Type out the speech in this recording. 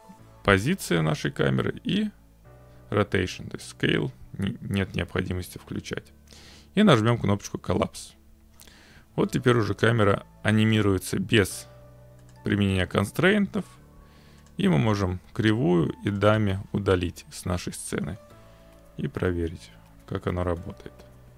позиция нашей камеры и rotation, то есть scale нет необходимости включать. И нажмем кнопочку Collapse. Вот теперь уже камера анимируется без применения констрейнтов. И мы можем кривую и дами удалить с нашей сцены. И проверить, как она работает.